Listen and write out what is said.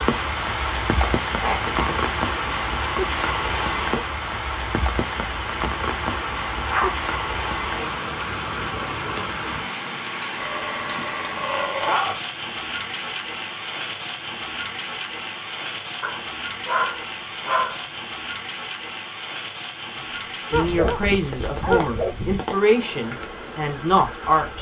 In your praises of Homer, inspiration and not art.